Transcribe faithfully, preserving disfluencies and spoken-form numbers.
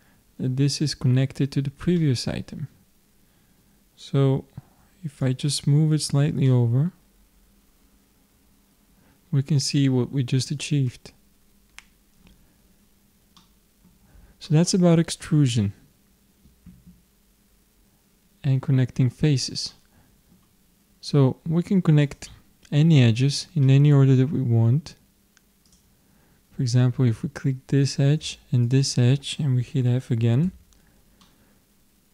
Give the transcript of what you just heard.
this is connected to the previous item. So if I just move it slightly over, we can see what we just achieved. So that's about extrusion and connecting faces. So we can connect any edges in any order that we want. For example, if we click this edge and this edge and we hit F again,